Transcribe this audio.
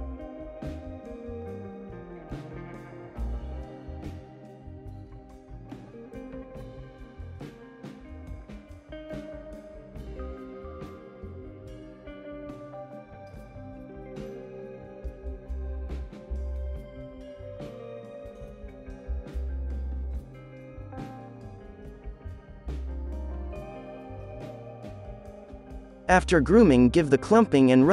After grooming, give the clumping and